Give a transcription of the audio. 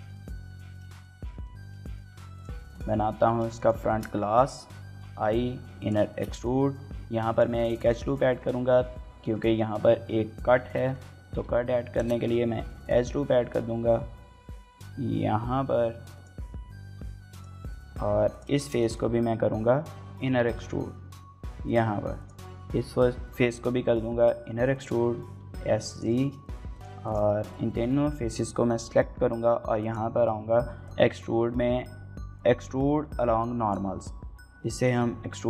बनाता हूँ इसका फ्रंट ग्लास, आई, इनर एक्सट्रूड। यहाँ पर मैं एक एच लूप ऐड करूँगा क्योंकि यहाँ पर एक कट है, तो कट ऐड करने के लिए मैं एच लूप ऐड कर दूँगा यहाँ पर, और इस फेस को भी मैं करूँगा इनर एक्सट्रूड यहाँ पर। इस फेस को भी कर दूँगा इनर एक्सट्रूड SG, और इन तीनों फेसेस को मैं सेलेक्ट करूँगा और यहाँ पर आऊँगा एक्सट्रूड में, एक्सट्रूड अलोंग नॉर्मल्स। इसे हम एक्सट्रूड